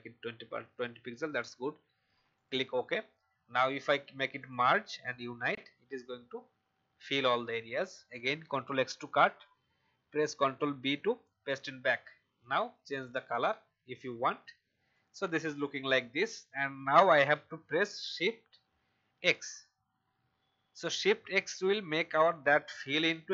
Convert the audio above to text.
it 20 pixel. That's good. Click OK. Now if I make it merge and unite, it is going to fill all the areas. Again Ctrl X to cut, press Ctrl B to paste it back. Now change the color if you want. So this is looking like this, and now I have to press Shift X. So Shift X will make our that fill into